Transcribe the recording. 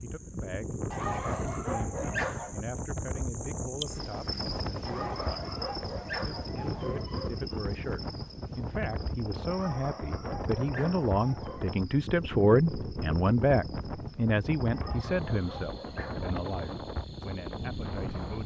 He took the bag, stuffed it with onion rings, and after cutting a big hole at the top and 2 at the sides, slipped into it as if it were a shirt. In fact, he was so unhappy that he went along, taking 2 steps forward and 1 back. And as he went, he said to himself, "I've been alive when an appetizing